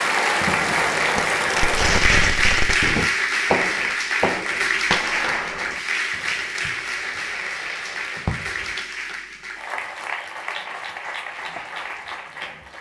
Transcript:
(no speech)